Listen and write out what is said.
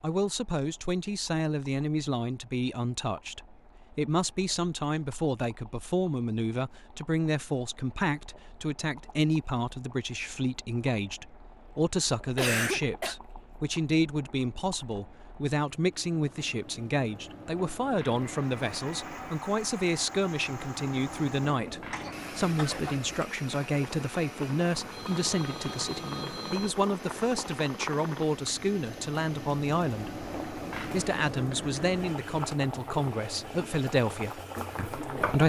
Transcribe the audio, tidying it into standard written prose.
I will suppose 20 sail of the enemy's line to be untouched. It must be some time before they could perform a manoeuvre to bring their force compact to attack any part of the British fleet engaged, or to succour their own ships, which indeed would be impossible without mixing with the ships engaged. They were fired on from the vessels, and quite severe skirmishing continued through the night. Some whispered instructions I gave to the faithful nurse and descended to the sitting room. He was one of the first to venture on board a schooner to land upon the island. Mr. Adams was then in the Continental Congress at Philadelphia, and I